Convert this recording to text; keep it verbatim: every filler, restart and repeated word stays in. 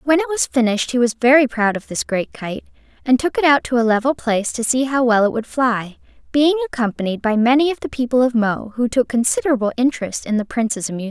When it was finished, he was very proud of this great kite and took it out to a level place to see how well it would fly, being accompanied by many of the people of Mo who took considerable interest in the prince's amusement.